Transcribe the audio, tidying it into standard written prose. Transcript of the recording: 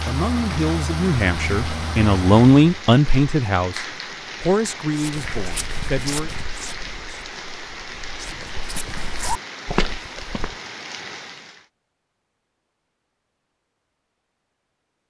Among the hills of New Hampshire, in a lonely, unpainted house, Horace Greeley was born February.